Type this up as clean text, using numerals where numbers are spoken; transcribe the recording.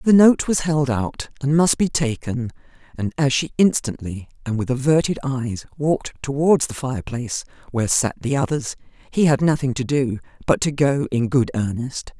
The note was held out and must be taken, and as she instantly, and with averted eyes, walked towards the fireplace where sat the others, he had nothing to do but to go in good earnest.